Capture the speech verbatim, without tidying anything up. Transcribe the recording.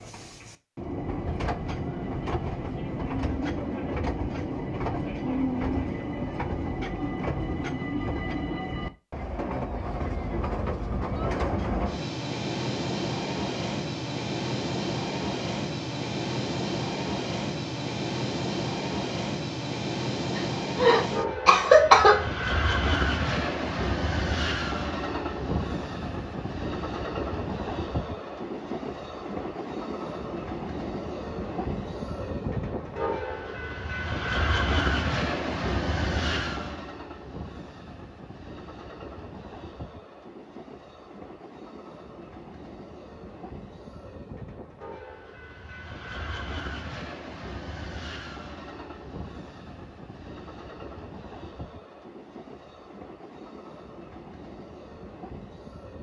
(no speech)